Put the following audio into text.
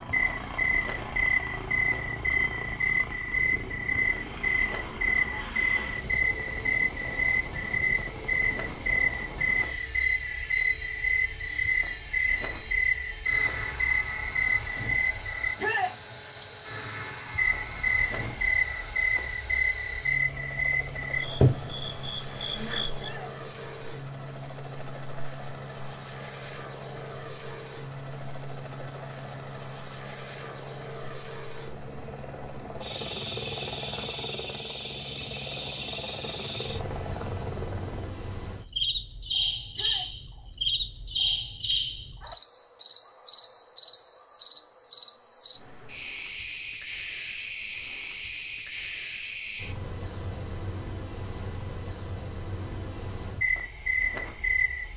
(no speech)